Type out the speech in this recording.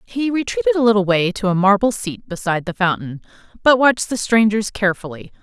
He retreated a little way to a marble seat beside the fountain, but watched the strangers carefully,